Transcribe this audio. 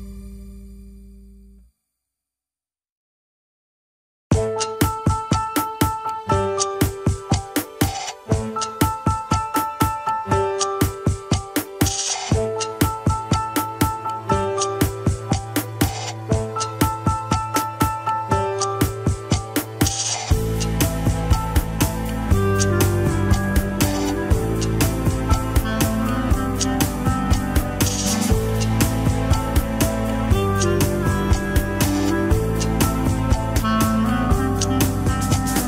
(no speech)